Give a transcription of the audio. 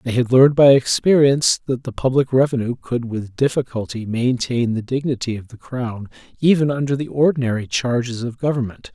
They had learned by experience that the public revenue could with difficulty maintain the dignity of the crown, even under the ordinary charges of government.